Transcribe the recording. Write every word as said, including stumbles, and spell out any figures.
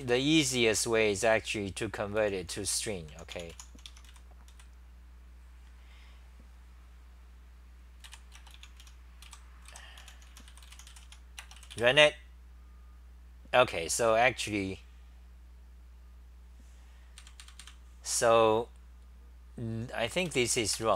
the easiest way is actually to convert it to string. Okay. Run it. Okay, so actually, so I think this is wrong.